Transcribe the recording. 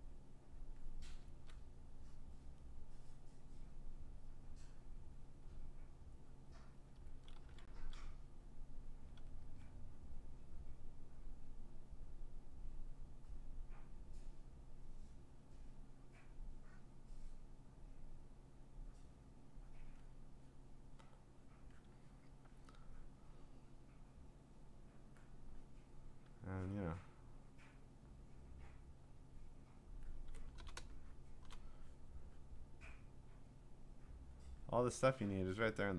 And yeah, all the stuff you need is right there in the